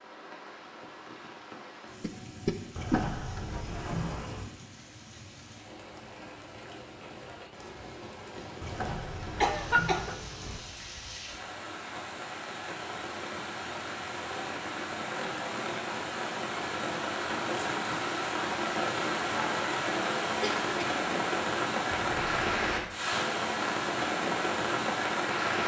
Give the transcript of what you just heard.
(no speech)